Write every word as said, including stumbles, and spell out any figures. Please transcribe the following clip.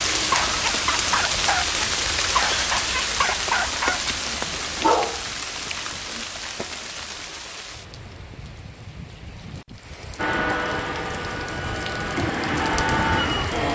(no speech)